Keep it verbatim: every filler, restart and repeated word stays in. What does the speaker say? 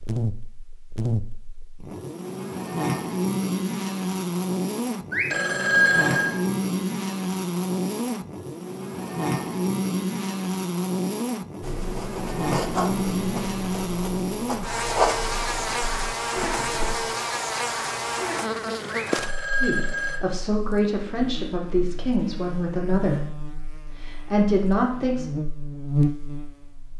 Of so great a friendship of these kings one with another, and did not things